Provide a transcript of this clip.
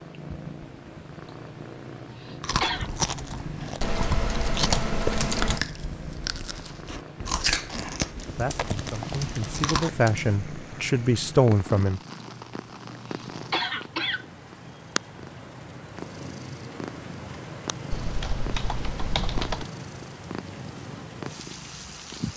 That, in some inconceivable fashion, should be stolen from him.